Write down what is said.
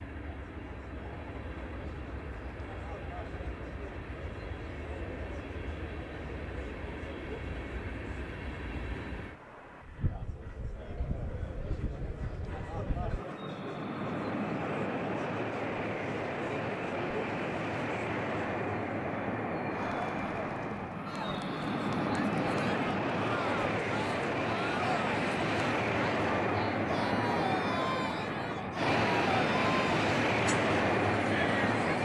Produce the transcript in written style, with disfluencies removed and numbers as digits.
(no speech)